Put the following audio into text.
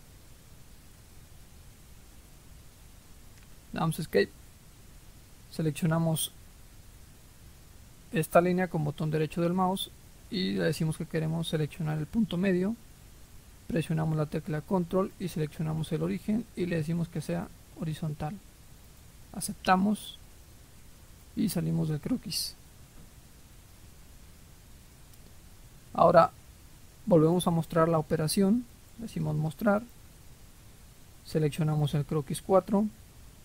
Damos Escape, seleccionamos esta línea con botón derecho del mouse y le decimos que queremos seleccionar el punto medio, presionamos la tecla Control y seleccionamos el origen y le decimos que sea horizontal. Aceptamos y salimos del croquis. Ahora volvemos a mostrar la operación, decimos mostrar, seleccionamos el croquis 4,